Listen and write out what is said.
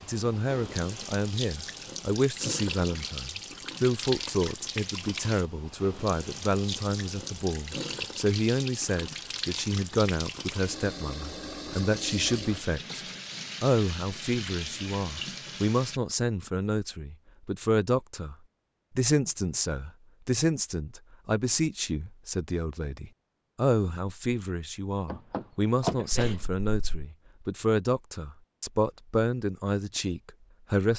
'Tis on her account I am here. I wished to see Valentine. Villefort thought it would be terrible to reply that Valentine was at the ball, so he only said that she had gone out with her stepmother, and that she should be fetched. Oh, how feverish you are! We must not send for a notary, but for a doctor. This instant, sir, this instant, I beseech you, said the old lady. Oh, how feverish you are! We must not send for a notary, but for a doctor. Spot burned in either cheek. Her